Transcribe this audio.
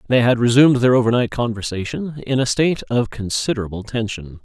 They had resumed their overnight conversation in a state of considerable tension.